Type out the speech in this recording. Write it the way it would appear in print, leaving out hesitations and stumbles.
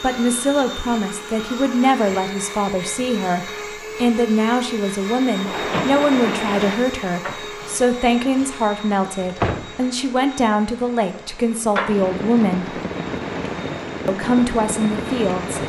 But Messilo promised that he would never let his father see her, and that now she was a woman, no one would try to hurt her. So Thakin's heart melted, and she went down to the lake to consult the old woman. "Come to us in the fields,